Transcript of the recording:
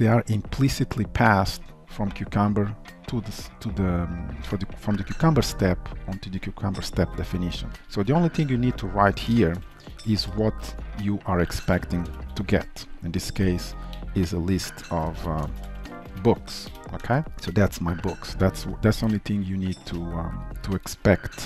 they are implicitly passed from Cucumber from the Cucumber step onto the Cucumber step definition. So the only thing you need to write here is what you are expecting to get. In this case is a list of books. Okay, so that's my books. That's the only thing you need to expect